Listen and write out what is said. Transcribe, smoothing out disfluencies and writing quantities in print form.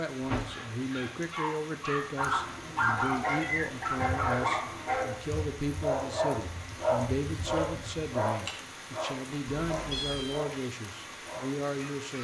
at once, and he may quickly overtake us and bring evil upon us and kill the people of the city. And David's servant said to him, It shall be done as our Lord wishes. We are your servants.